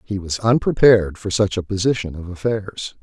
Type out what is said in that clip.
He was unprepared for such a position of affairs.